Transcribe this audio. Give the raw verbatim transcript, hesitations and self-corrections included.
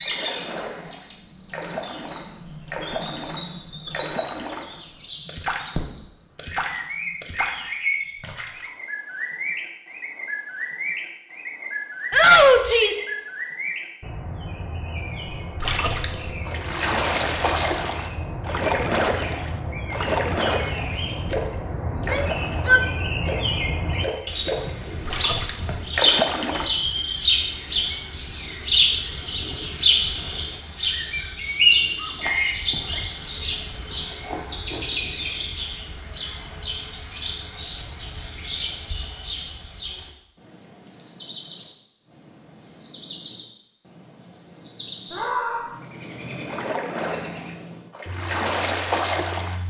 (no speech)